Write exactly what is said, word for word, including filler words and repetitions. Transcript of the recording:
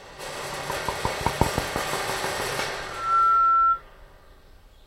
(no speech)